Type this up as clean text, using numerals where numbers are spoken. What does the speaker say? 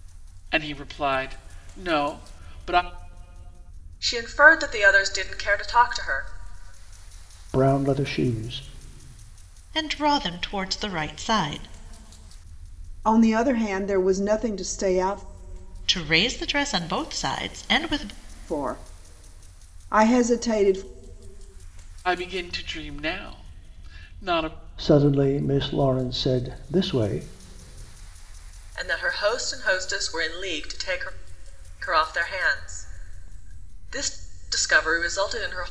And he replied, "No, but I..." She inferred that the others didn't care to talk to her. Brown leather shoes. And draw them towards the right side. On the other hand, there was nothing to stay out. To raise the dress on both sides and with... For. I hesitated. I begin to dream now. Not a... Suddenly, Miss Lawrence said, "This way." And that her host and hostess were in league to take her off their hands. This discovery resulted in her